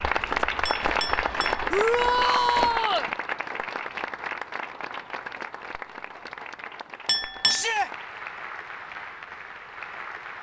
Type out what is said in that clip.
Shit!